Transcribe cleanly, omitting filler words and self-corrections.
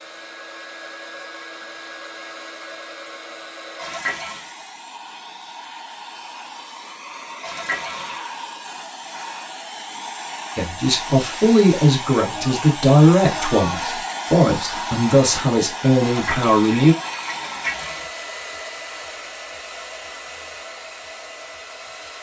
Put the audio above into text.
Games are fully as great as the direct ones, honest, and thus have its earning power renewed.